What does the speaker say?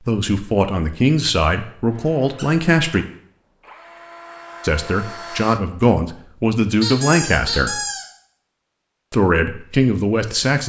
Those who fought on the king's side were called Lancastri. Cester, John of Gaunt, was the Duke of Lancaster. Thored, king of the West Saxons,